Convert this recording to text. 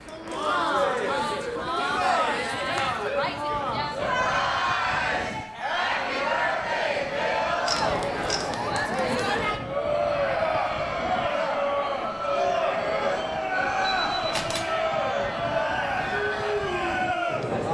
(no speech)